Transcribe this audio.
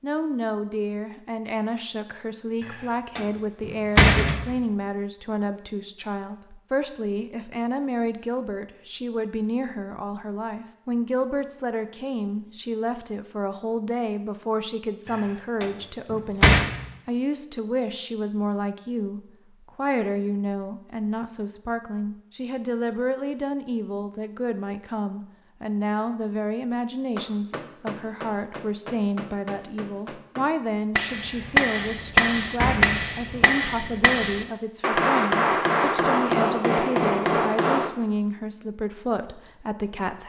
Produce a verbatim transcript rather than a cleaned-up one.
"No, no, dear," and Anna shook her sleek black head with the air of explaining matters to an obtuse child. Firstly, if Anna married Gilbert she would be near her all her life. When Gilbert's letter came she left it for a whole day before she could summon courage to open it. "I used to wish she was more like you, quieter, you know, and not so sparkling. She had deliberately done evil that good might come, and now the very imaginations of her heart were stained by that evil. Why then should she feel this strange gladness at the impossibility of its fulfillment?" Perched on the edge of the table, idly swinging her slippered foot at the cat's